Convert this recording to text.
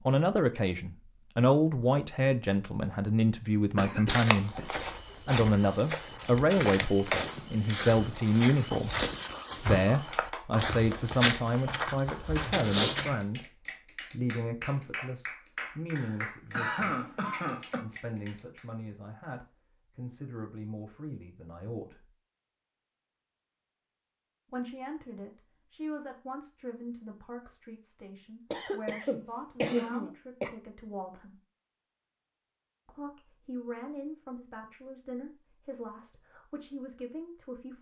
On another occasion, an old white-haired gentleman had an interview with my companion, and on another, a railway porter in his velveteen uniform. There, I stayed for some time at a private hotel in the Strand, leading a comfortless, meaningless existence, and spending such money as I had considerably more freely than I ought. When she entered it, she was at once driven to the Park Street station, where she bought a round-trip ticket to Waltham. He ran in from his bachelor's dinner, his last, which he was giving to a few